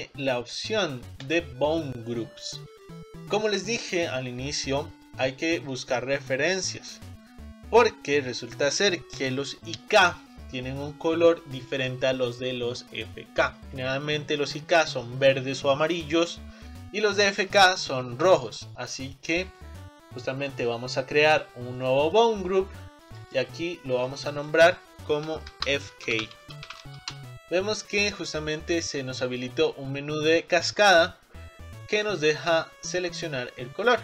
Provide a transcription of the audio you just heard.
la opción de Bone Groups. Como les dije al inicio, hay que buscar referencias, porque resulta ser que los IK tienen un color diferente a los de los FK. Generalmente los IK son verdes o amarillos y los de FK son rojos. Así que justamente vamos a crear un nuevo Bone Group y aquí lo vamos a nombrar como FK. Vemos que justamente se nos habilitó un menú de cascada que nos deja seleccionar el color.